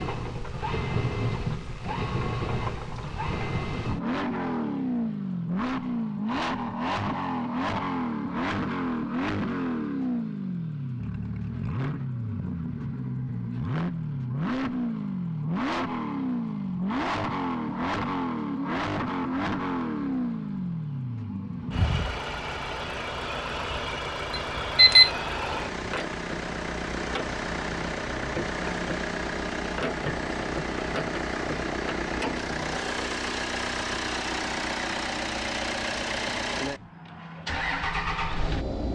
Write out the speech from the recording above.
(no speech)